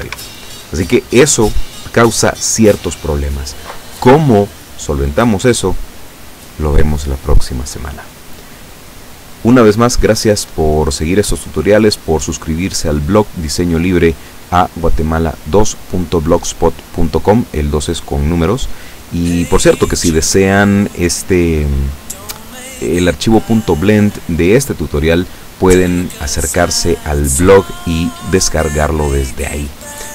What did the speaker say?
Así que eso causa ciertos problemas. ¿Cómo solventamos eso? Lo vemos la próxima semana. Una vez más, gracias por seguir estos tutoriales, por suscribirse al blog Diseño Libre a guatemala2.blogspot.com, el 2 es con números. Y por cierto que si desean el archivo .blend de este tutorial, pueden acercarse al blog y descargarlo desde ahí.